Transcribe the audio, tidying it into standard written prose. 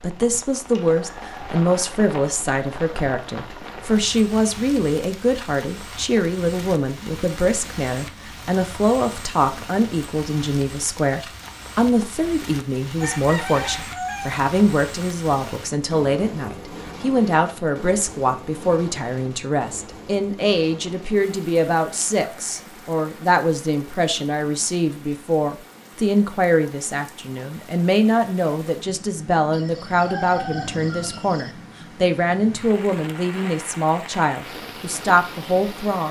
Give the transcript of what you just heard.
But this was the worst and most frivolous side of her character, for she was really a good-hearted, cheery little woman with a brisk manner and a flow of talk unequaled in Geneva Square. On the third evening he was more fortunate, for having worked in his law books until late at night, he went out for a brisk walk before retiring to rest. In age, it appeared to be about 6, or that was the impression I received before the inquiry this afternoon, and may not know that just as Bella and the crowd about him turned this corner, they ran into a woman leading a small child, who stopped the whole throng